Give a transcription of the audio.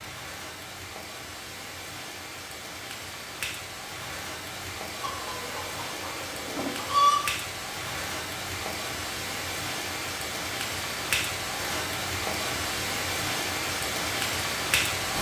(no speech)